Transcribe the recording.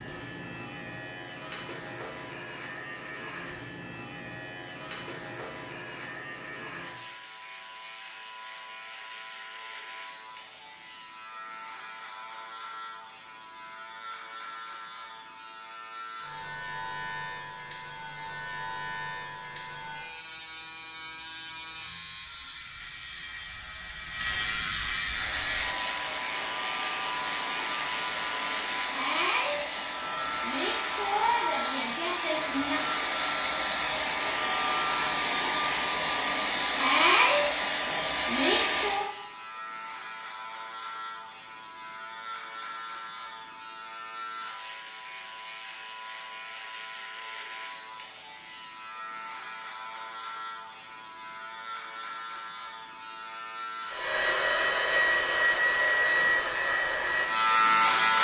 Make sure that you get this nut. And make sure.